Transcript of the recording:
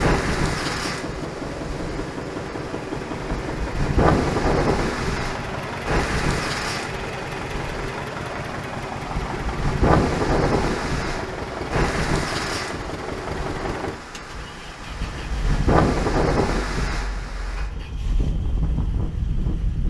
(no speech)